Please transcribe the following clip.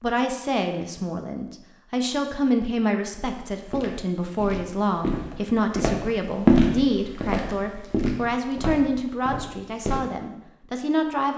But I say, Miss Moreland, I shall come and pay my respects at Fullerton before it is long, if not disagreeable." "Indeed!" cried Thorpe; for as we turned into Broad Street I saw them. "Does he not drive